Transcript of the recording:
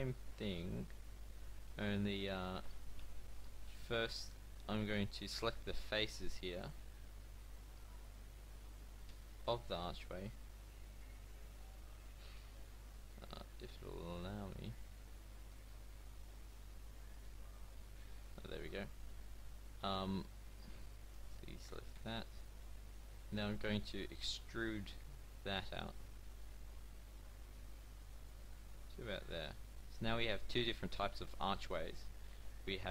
same thing, only first I'm going to select the faces here of the archway, if it will allow me. There we go. So you select that. Now I'm going to extrude that out to about there. So now we have two different types of archways. We have